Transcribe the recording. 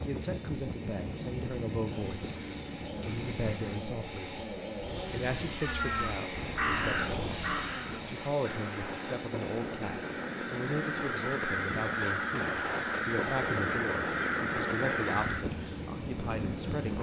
He had sent Cosette to bed, saying to her in a low voice, "Come into bed very softly." And as he kissed her brow, the steps commenced. She followed him with the step of an old cat, and was able to observe him without being seen, through a crack in the door, which was directly opposite, occupied in spreading